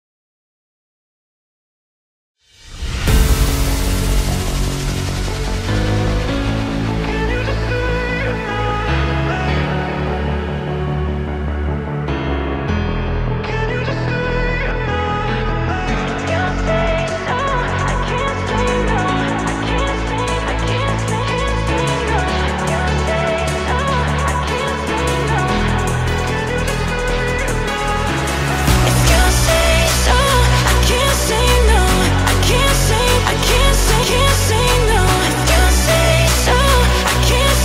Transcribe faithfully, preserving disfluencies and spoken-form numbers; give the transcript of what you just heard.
(no speech)